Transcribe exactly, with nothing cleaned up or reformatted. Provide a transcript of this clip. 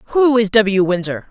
Who is W. Windsor?